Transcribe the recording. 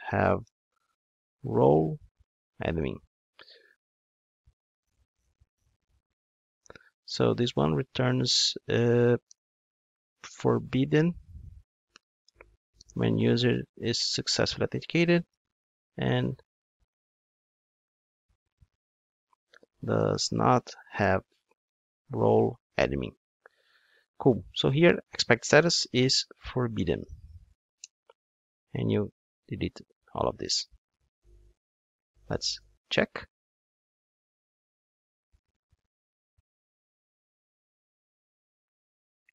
have row admin. So this one returns forbidden when user is successfully authenticated, and does not have role admin. Cool. So here expect status is forbidden, and you delete all of this. Let's check.